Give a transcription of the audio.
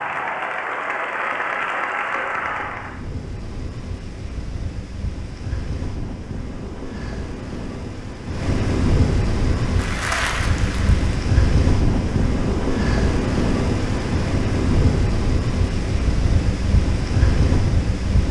(no speech)